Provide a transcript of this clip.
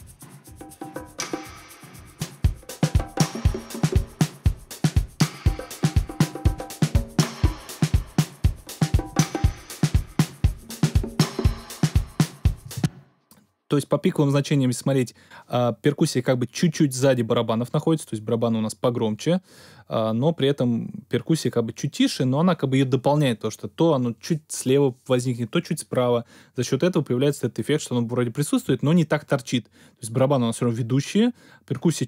То есть по пиковым значениям, если смотреть, перкуссия как бы чуть-чуть сзади барабанов находится, то есть барабаны у нас погромче, но при этом перкуссия как бы чуть тише, но она как бы ее дополняет, потому что то оно чуть слева возникнет, то чуть справа. За счет этого появляется этот эффект, что оно вроде присутствует, но не так торчит. То есть барабаны у нас все равно ведущие, перкуссия